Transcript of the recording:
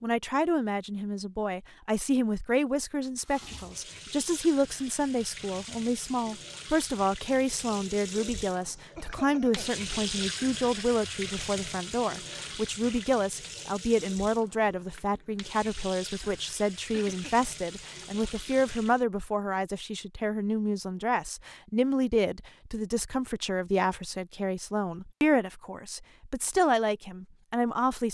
When I try to imagine him as a boy, I see him with gray whiskers and spectacles, just as he looks in Sunday school, only small. First of all, Carrie Sloane dared Ruby Gillis to climb to a certain point in the huge old willow tree before the front door, which Ruby Gillis, albeit in mortal dread of the fat green caterpillars with which said tree was infested, and with the fear of her mother before her eyes if she should tear her new muslin dress, nimbly did, to the discomfiture of the aforesaid Carrie Sloane. Spirit, of course, but still I like him, and I'm awfully